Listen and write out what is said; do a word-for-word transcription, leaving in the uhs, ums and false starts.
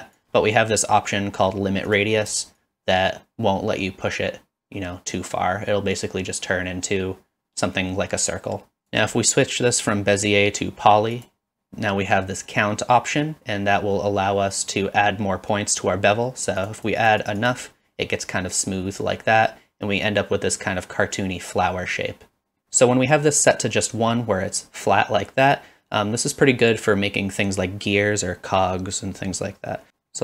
but we have this option called limit radius that won't let you push it, you know, too far. It'll basically just turn into something like a circle. Now, if we switch this from Bezier to Poly, now we have this count option, and that will allow us to add more points to our bevel. So if we add enough, it gets kind of smooth like that, and we end up with this kind of cartoony flower shape. So when we have this set to just one where it's flat like that, um, this is pretty good for making things like gears or cogs and things like that.